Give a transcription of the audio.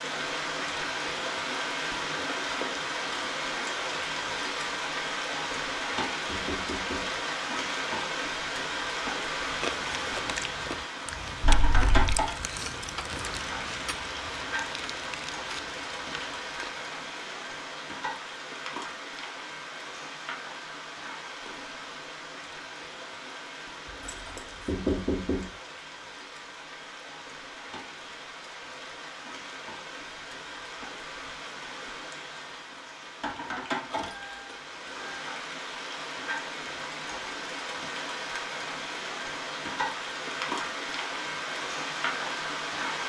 (no speech)